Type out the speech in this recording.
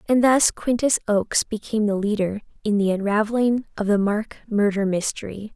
And thus Quintus Oakes became the leader in the unraveling of the Mark murder mystery.